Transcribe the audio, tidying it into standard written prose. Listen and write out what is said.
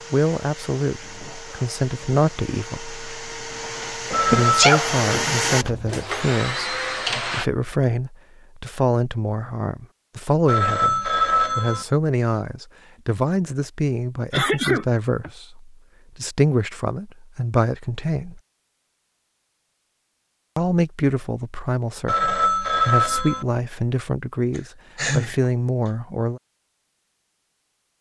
will absolute consenteth not to evil, but in so far consenteth as it fears, if it refrain, to fall into more harm. The following heaven, that has so many eyes, divides this being by essences diverse, distinguished from it, and by it contained. All make beautiful the primal circle, and have sweet life in different degrees, by feeling more or less.